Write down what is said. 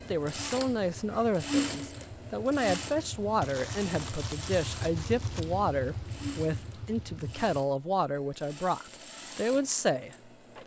They were so nice and other things, that when I had fetched water, and had put the dish I dipped the water with into the kettle of water which I brought, they would say,